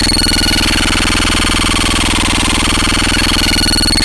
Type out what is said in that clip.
(no speech)